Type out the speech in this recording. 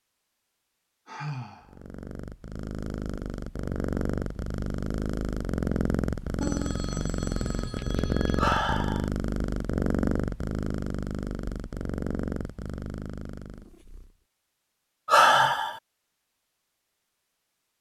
(no speech)